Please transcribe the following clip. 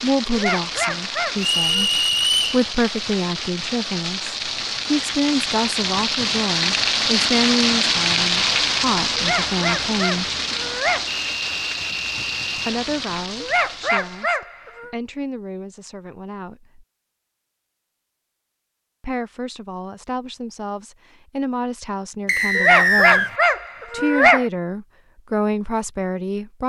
We'll put it off, sir, he said, with perfectly acted cheerfulness. He experienced gusts of awful joy, expanding in his body, hot like a fan of flame. Another row? She asked, entering the room as the servant went out. The pair first of all established themselves in a modest house near Camberwell Road. 2 years later, growing prosperity brought